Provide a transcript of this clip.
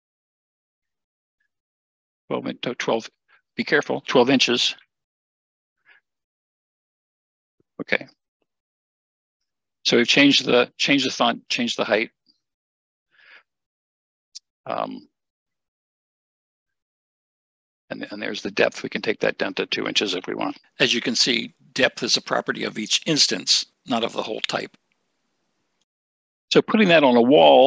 12, be careful, 12 inches. Okay. So we've changed the font, changed the height. And there's the depth. We can take that down to 2 inches if we want. As you can see, depth is a property of each instance, not of the whole type. So putting that on a wall